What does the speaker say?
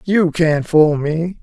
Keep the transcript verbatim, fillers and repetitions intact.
You can't fool me.